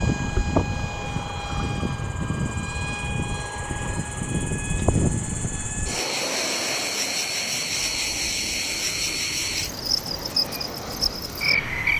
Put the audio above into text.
(no speech)